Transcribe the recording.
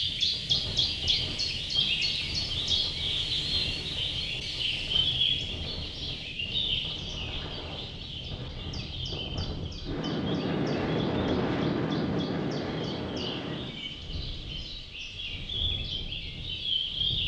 (no speech)